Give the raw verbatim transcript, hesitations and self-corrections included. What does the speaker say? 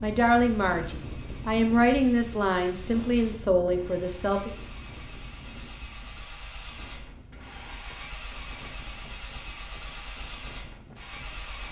My darling Marge, I am writing this line simply and solely for the self